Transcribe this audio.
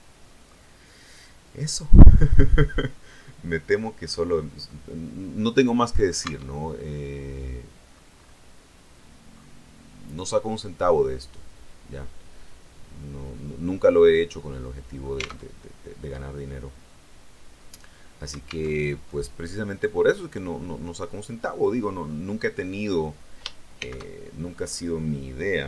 Eso. Me temo que solo... No tengo más que decir, ¿no? No saco un centavo de esto, ¿ya? Nunca lo he hecho con el objetivo de ganar dinero. Así que, pues precisamente por eso es que no saco un centavo. Digo, nunca he tenido, nunca ha sido mi idea